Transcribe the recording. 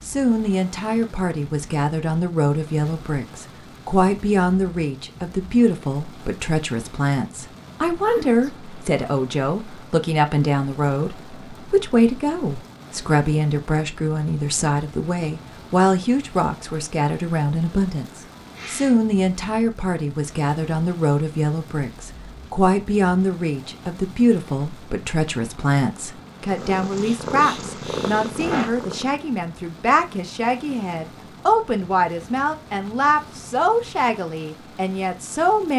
Soon the entire party was gathered on the road of yellow bricks, quite beyond the reach of the beautiful but treacherous plants. "I wonder," said Ojo, looking up and down the road, "which way to go?" Scrubby underbrush grew on either side of the way, while huge rocks were scattered around in abundance. Soon the entire party was gathered on the road of yellow bricks, quite beyond the reach of the beautiful but treacherous plants. "Cut down released rocks, and on seeing her, the Shaggy Man threw back his shaggy head, opened wide his mouth, and laughed so shaggily, and yet so merrily